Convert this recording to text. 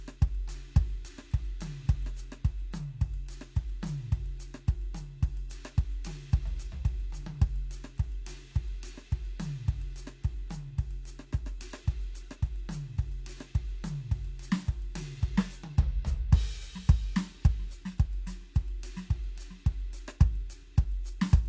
(no speech)